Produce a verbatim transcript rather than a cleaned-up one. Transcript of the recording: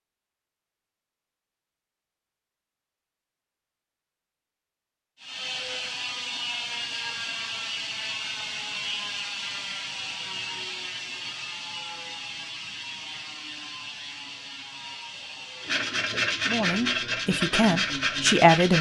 Morning, if you can, she added.